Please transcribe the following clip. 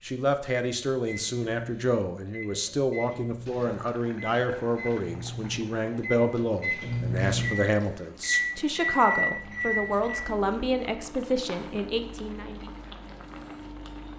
She left Hattie Sterling soon after Joe, and he was still walking the floor and uttering dire forebodings when she rang the bell below and asked for the Hamiltons. To Chicago for the World's Columbian Exposition in 1890.